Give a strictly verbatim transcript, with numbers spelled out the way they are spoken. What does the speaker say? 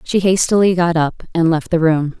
She hastily got up and left the room.